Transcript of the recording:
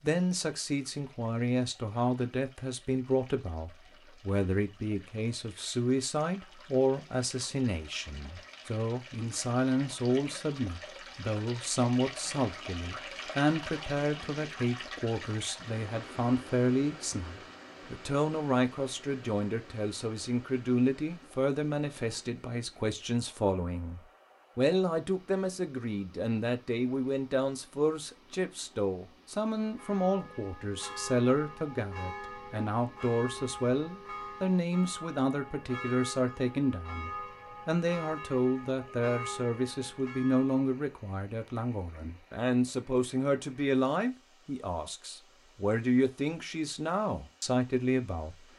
Then succeeds inquiry as to how the death has been brought about, whether it be a case of suicide or assassination. So in silence all submit, though somewhat sulkily, and prepare to vacate quarters they had found fairly snug. The tone of Ryecroft's rejoinder tells of his incredulity, further manifested by his questions following. Well, I took them as agreed, and that day we went down Svur's Chepstow, summoned from all quarters, cellar to garret, and outdoors as well. Their names with other particulars are taken down, and they are told that their services would be no longer required at Llangorren. And supposing her to be alive, he asks, where do you think she is now? Excitedly about,